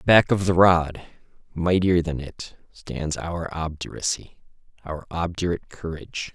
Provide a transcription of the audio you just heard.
Back of the rod, mightier than it, stands our obduracy, our obdurate courage.